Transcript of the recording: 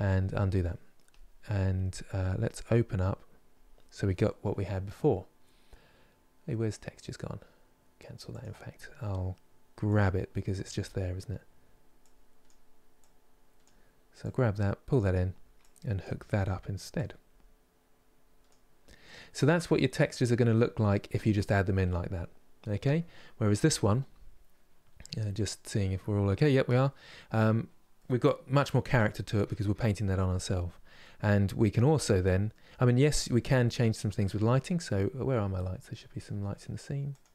and undo that. And let's open up. So we got what we had before. Hey, where's textures gone? Cancel that, in fact. I'll grab it because it's just there, isn't it? So grab that, pull that in, and hook that up instead. So that's what your textures are going to look like if you just add them in like that. Okay? Whereas this one, just seeing if we're all okay. Yep, we are. We've got much more character to it because we're painting that on ourselves. And we can also then, I mean, yes, we can change some things with lighting. So where are my lights? There should be some lights in the scene.